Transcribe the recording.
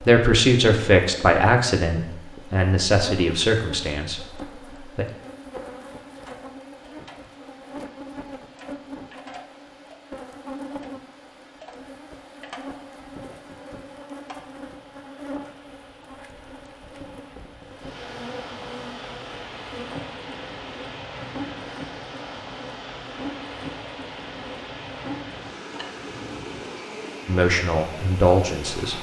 Their pursuits are fixed by accident and necessity of circumstance. Emotional indulgences.